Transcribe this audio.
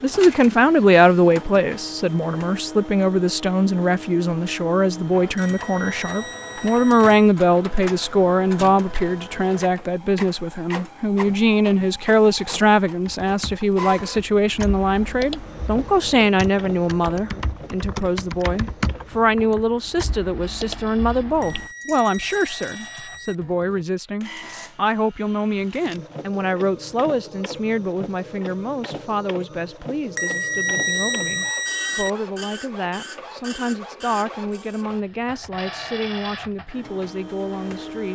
"This is a confoundedly out-of-the-way place," said Mortimer, slipping over the stones and refuse on the shore, as the boy turned the corner sharp. Mortimer rang the bell to pay the score, and Bob appeared to transact that business with him, whom Eugene, in his careless extravagance, asked if he would like a situation in the lime trade. "Don't go saying I never knew a mother," interposed the boy, "for I knew a little sister that was sister and mother both." "Well, I'm sure, sir," said the boy, resisting. "I hope you'll know me again." "And when I wrote slowest and smeared but with my finger most, father was best pleased as he stood looking over me. Both are the like of that. Sometimes it's dark, and we get among the gas lights, sitting and watching the people as they go along the street.